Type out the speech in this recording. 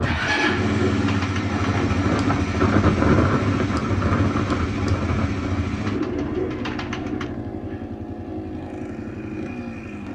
(no speech)